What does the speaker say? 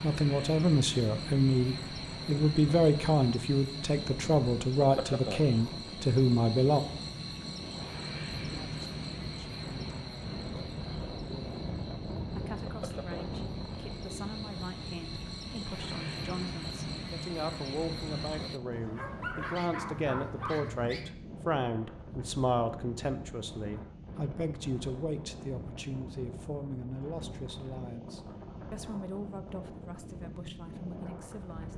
Nothing whatever, monsieur, only it would be very kind if you would take the trouble to write to the king to whom I belong. I cut across the range, kicked the sun on my right hand, and pushed on to Jonathan's. Getting up and walking about the room, he glanced again at the portrait, frowned, and smiled contemptuously. I begged you to wait the opportunity of forming an illustrious alliance. Just when we'd all rubbed off the rust of our bush life and were getting civilised.